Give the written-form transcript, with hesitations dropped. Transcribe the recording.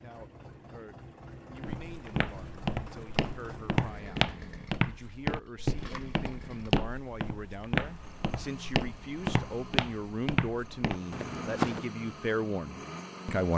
out, or you remained in the barn until you heard her cry out. Did you hear or see anything from the barn while you were down there? Since you refused to open your room door to me, let me give you fair warning.